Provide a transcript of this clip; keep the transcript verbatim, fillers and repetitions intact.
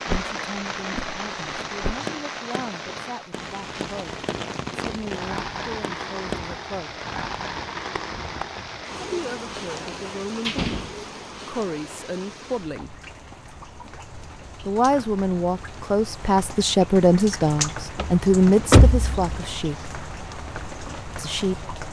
When she turned again to Agnes, who had never looked around but sat with her back to both, suddenly wrapped clearing the folds of her cloak. Have you ever heard of the Roman baths? Quarries and twaddling. The wise woman walked close past the shepherd and his dogs, and through the midst of his flock of sheep. The sheep